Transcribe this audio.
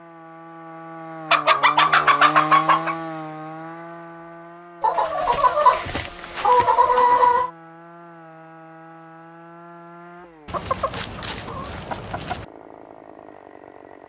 (no speech)